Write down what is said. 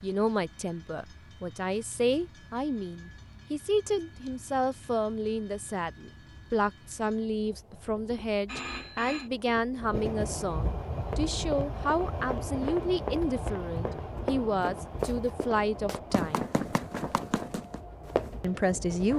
You know my temper. What I say, I mean. He seated himself firmly in the saddle, plucked some leaves from the hedge, and began humming a song to show how absolutely indifferent he was to the flight of time. Impressed as you